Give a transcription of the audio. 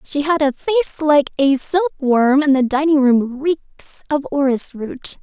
She had a face like a silkworm, and the dining room reeks of orris root.